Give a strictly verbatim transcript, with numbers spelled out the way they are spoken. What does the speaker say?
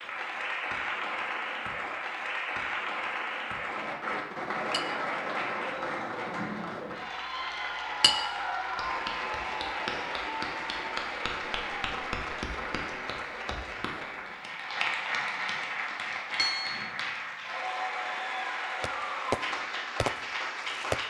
(no speech)